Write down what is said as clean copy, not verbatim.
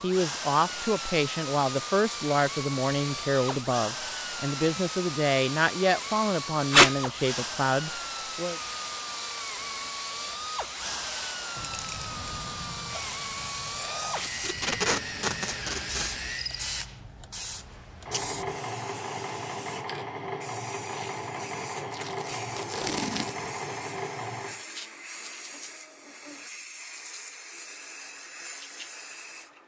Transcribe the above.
He was off to a patient while the first lark of the morning caroled above, and the business of the day, not yet fallen upon men in the shape of clouds, was...